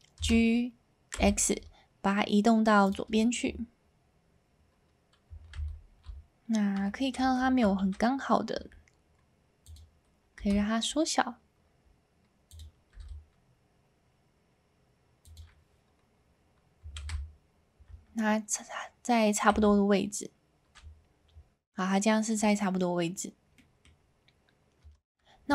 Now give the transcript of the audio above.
G、X， 把它移动到左边去。那可以看到它没有很刚好的，可以让它缩小。那在差不多的位置。好，它这样是在差不多位置。